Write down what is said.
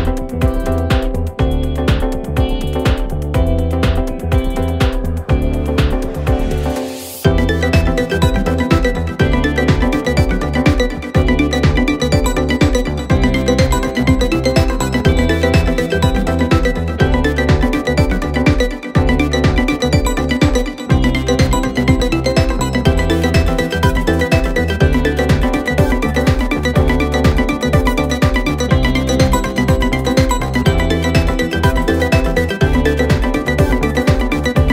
(no speech)